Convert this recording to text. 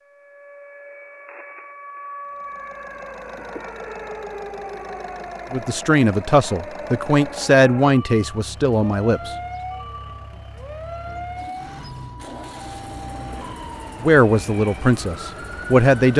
With the strain of a tussle, the quaint, sad wine taste was still on my lips. Where was the little princess? What had they done?